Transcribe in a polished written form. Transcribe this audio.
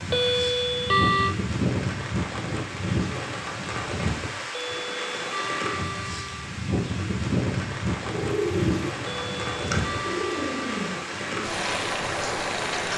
(no speech)